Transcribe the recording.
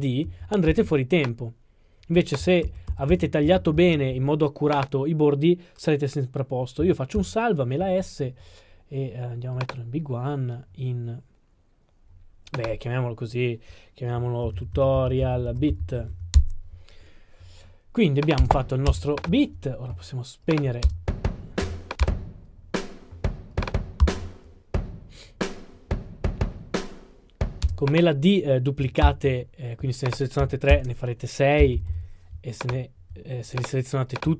D, andrete fuori tempo. Invece se avete tagliato bene in modo accurato i bordi, sarete sempre a posto. Io faccio un salva, me la S e andiamo a metterlo in Big One, in, beh, chiamiamolo così, chiamiamolo tutorial bit. Quindi abbiamo fatto il nostro bit, ora possiamo spegnere con me la D, duplicate, quindi se ne selezionate 3 ne farete 6 e se ne selezionate tutti